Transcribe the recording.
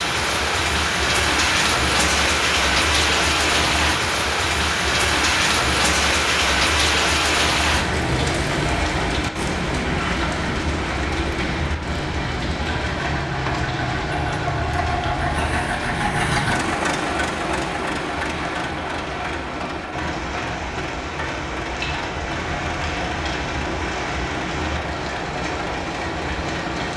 (no speech)